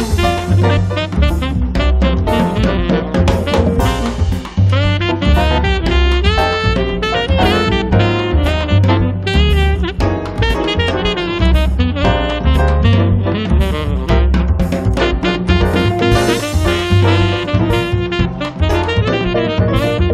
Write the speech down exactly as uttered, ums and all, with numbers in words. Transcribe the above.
(no speech)